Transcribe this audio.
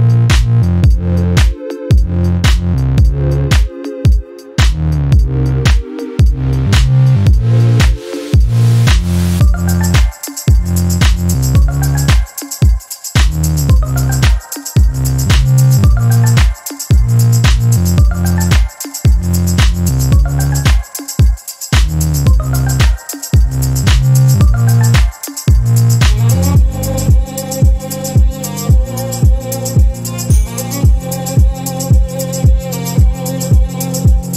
(no speech)